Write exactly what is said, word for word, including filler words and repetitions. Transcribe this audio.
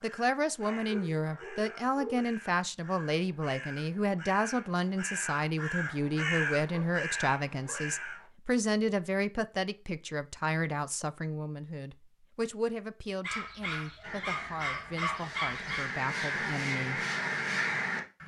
The cleverest woman in Europe, the elegant and fashionable Lady Blakeney, who had dazzled London society with her beauty, her wit, and her extravagances, presented a very pathetic picture of tired-out, suffering womanhood, which would have appealed to any but the hard, vengeful heart of her baffled enemy.